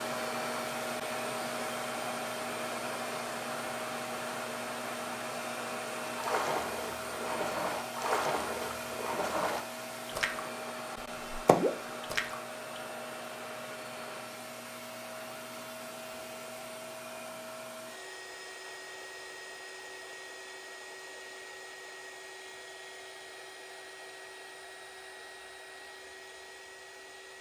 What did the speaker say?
(no speech)